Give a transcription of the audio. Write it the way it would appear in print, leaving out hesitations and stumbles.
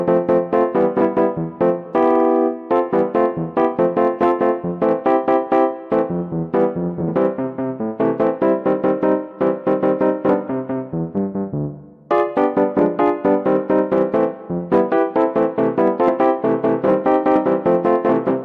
(no speech)